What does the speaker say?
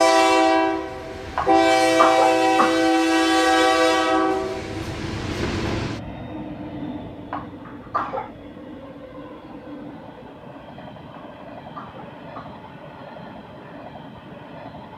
(no speech)